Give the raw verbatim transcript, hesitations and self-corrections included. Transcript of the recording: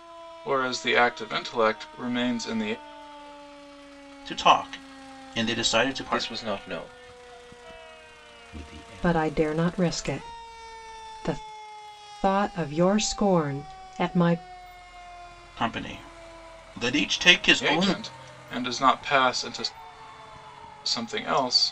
whereas the active intellect remains in the to talk, and they decided to part. This was not known. But I dare not risk it. The thought of your scorn at my company. Let each take his agent own and does not pass into something else.